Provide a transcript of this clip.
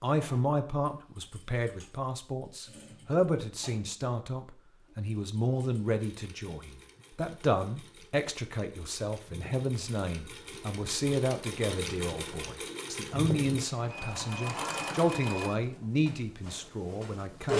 I, for my part, was prepared with passports. Herbert had seen Startop, and he was more than ready to join. That done, extricate yourself in heaven's name, and we'll see it out together, dear old boy. It's the only inside passenger, jolting away, knee-deep in straw, when I came